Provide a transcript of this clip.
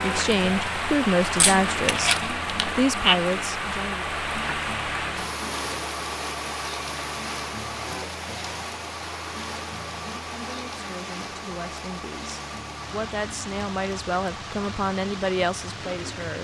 exchange proved most disastrous. These pirates to the West Indies. What that snail might as well have come upon anybody else's plate as hers.